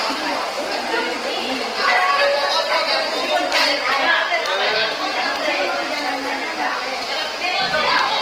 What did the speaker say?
(no speech)